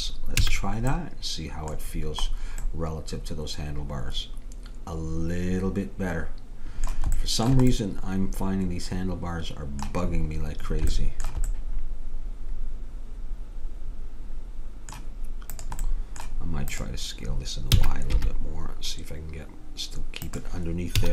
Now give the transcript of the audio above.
Let's try that and see how it feels relative to those handlebars. A little bit better. For some reason, I'm finding these handlebars are bugging me like crazy. I might try to scale this in the Y a little bit more and see if I can still keep it underneath there.